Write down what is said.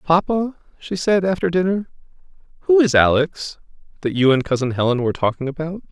"Papa," she said after dinner, "who is Alex that you and Cousin Helen were talking about?"